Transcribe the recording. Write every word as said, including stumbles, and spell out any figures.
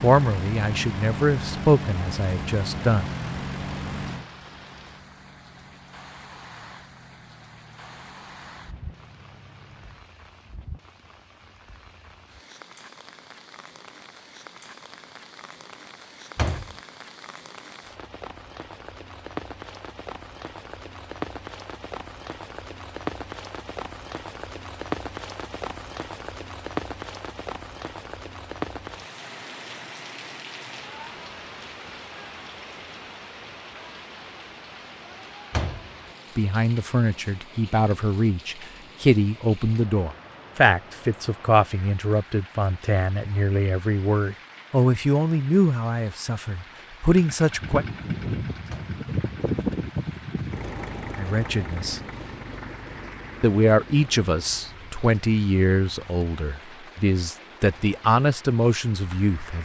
Formerly I should never have spoken as I have just done. Behind the furniture to keep out of her reach, Kitty opened the door. Fact, fits of coughing interrupted Fantine at nearly every word. "Oh, if you only knew how I have suffered, putting such que—" My wretchedness. That we are each of us twenty years older. It is that the honest emotions of youth have